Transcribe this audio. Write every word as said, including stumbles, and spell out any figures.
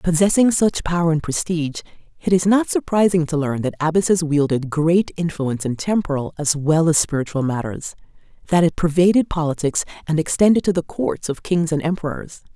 Possessing such power and prestige, it is not surprising to learn that abbesses wielded great influence in temporal as well as spiritual matters, that it pervaded politics and extended to the courts of kings and emperors.